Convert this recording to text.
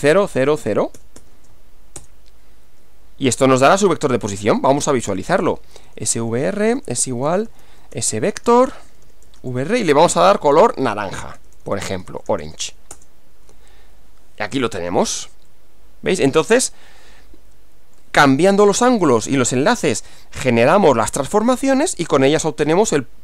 0, 0, 0. Y esto nos dará su vector de posición. Vamos a visualizarlo. SVR es igual ese vector VR y le vamos a dar color naranja, por ejemplo, orange. Y aquí lo tenemos. ¿Veis? Entonces, cambiando los ángulos y los enlaces, generamos las transformaciones y con ellas obtenemos el